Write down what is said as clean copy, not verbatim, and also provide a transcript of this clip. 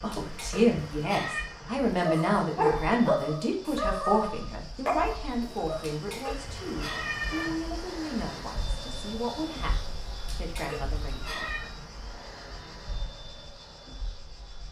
Oh dear, yes. I remember now that your grandmother did put her forefinger, the right-hand forefinger it was too, in the little ring up once to see what would happen, said Grandmother Rainbow.